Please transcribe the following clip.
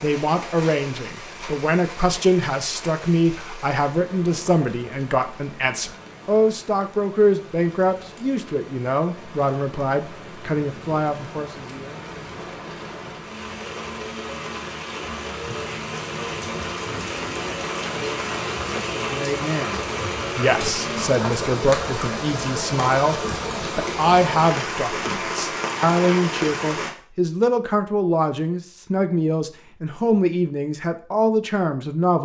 They want arranging, but when a question has struck me, I have written to somebody and got an answer. Oh, stockbrokers, bankrupts, used to it, you know, Robin replied, cutting a fly off a horse's ear. Great man. Yes, said Mr. Brooke with an easy smile, but I have documents. Smiling and cheerful, his little comfortable lodgings, snug meals, and homely evenings had all the charms of novelty.